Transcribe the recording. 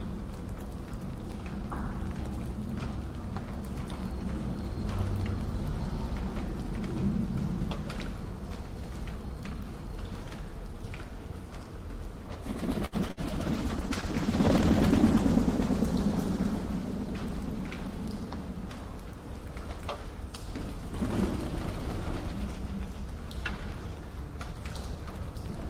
(no speech)